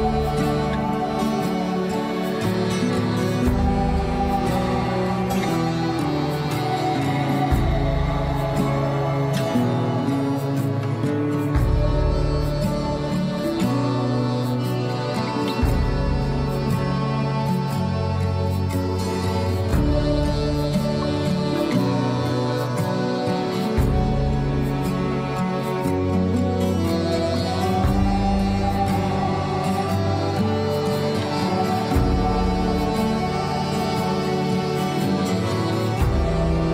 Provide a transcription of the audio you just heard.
(no speech)